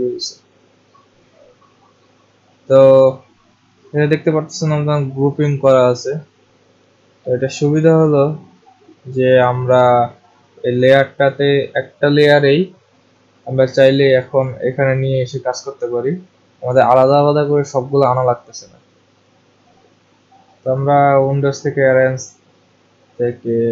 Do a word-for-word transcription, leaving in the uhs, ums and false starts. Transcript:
তো এটা দেখতে পাচ্ছেন আমরা গ্রুপিং করা আছে। তো এটা সুবিধা হলো যে আমরা এই লেয়ারটাতে একটা লেয়ারেই আমরা চাইলে এখন এখানে নিয়ে এসে কাজ করতে পারি, আমাদের আলাদা আলাদা করে সবগুলো আনা লাগতেছে না। তো আমরা উইন্ডোজ থেকে অ্যারেঞ্জ থেকে